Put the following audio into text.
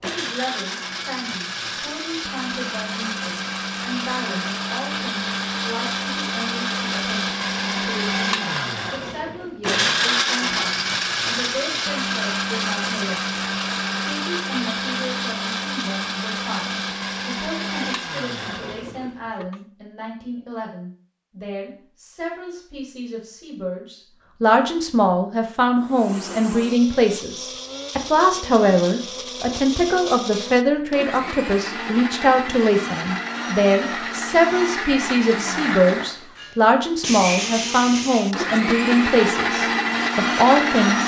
Level, timing, poses haunted by interest, and balance, all things largely ending unchanged. Took several years to stamp out, and the works themselves did not neglect it. Pieces and material for making them were found, reporting an expedition to Laysan Island in 1911. There, several species of seabirds, large and small, have found homes and breeding places. At last, however, a tentacle of the feather trade octopus reached out to Laysan. There, several species of seabirds, large and small, have found homes and breeding places. Of all things,